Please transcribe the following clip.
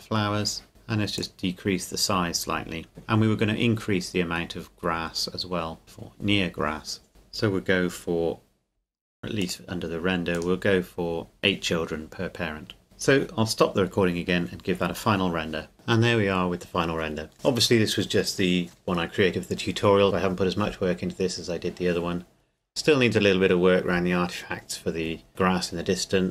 flowers, and let's just decrease the size slightly. And we were going to increase the amount of grass as well, for near grass. So we'll go for, at least under the render, we'll go for 8 children per parent. So I'll stop the recording again and give that a final render. And there we are with the final render. Obviously this was just the one I created for the tutorial. I haven't put as much work into this as I did the other one. Still needs a little bit of work around the artifacts for the grass in the distance.